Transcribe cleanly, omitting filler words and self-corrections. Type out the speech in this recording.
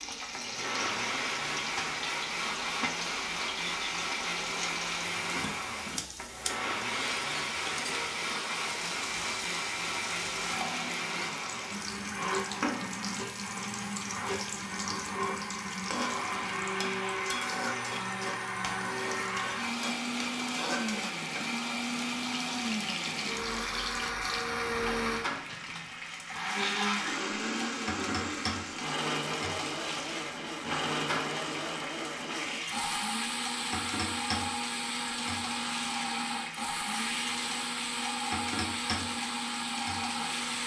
(no speech)